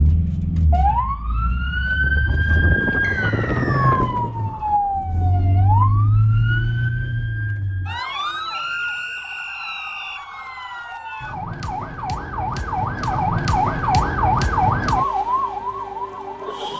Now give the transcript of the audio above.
(no speech)